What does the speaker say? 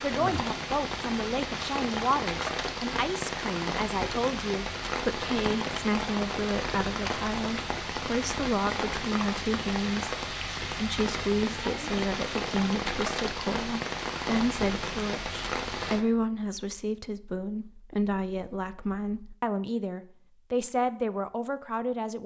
We're going to have boats on the Lake of Shining Waters and ice cream, as I told you. But Kay, snatching a billet out of the pile, placed the log between her 2 hands, and she squeezed it so that it became a twisted coil. Then said Kilhuch, "Everyone has received his boon, and I yet lack mine." Either. They said they were overcrowded as it